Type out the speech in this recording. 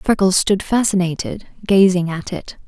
Freckles stood fascinated, gazing at it.